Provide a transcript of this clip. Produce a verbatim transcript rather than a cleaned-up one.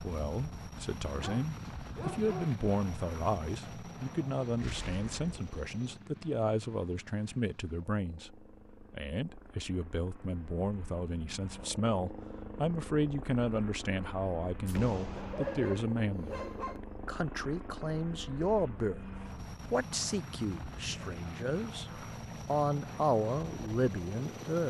Well, said Tarzan, if you had been born without eyes, you could not understand sense impressions that the eyes of others transmit to their brains. And, as you have both been born without any sense of smell, I am afraid you cannot understand how I can know that there is a man there. Country claims your birth. What seek you, strangers, on our Libyan earth?